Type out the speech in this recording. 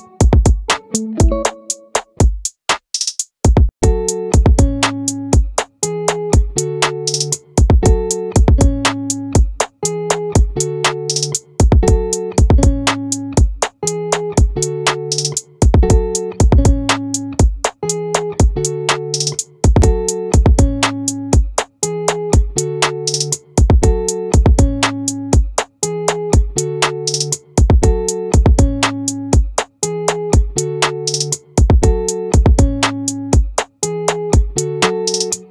(no speech)